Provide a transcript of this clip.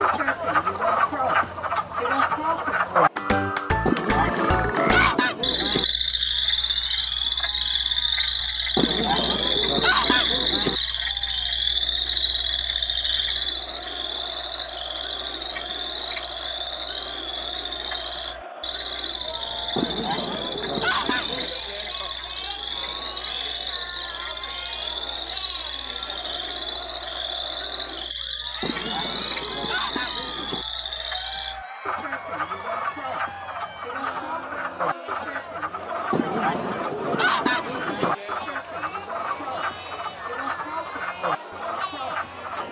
(no speech)